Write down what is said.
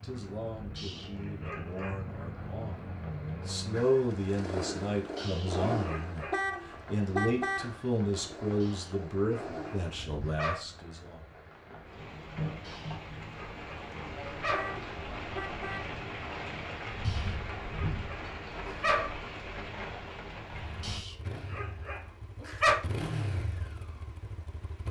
'Tis long to heed the morn or dawn. Slow the endless night comes on, and late to fullness grows the birth that shall last as long.